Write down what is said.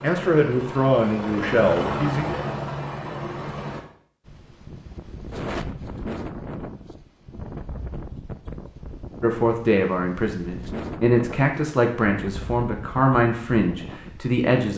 Castro had withdrawn in Rochelle. The fourth day of our imprisonment, and its cactus-like branches formed a carmine fringe to the edges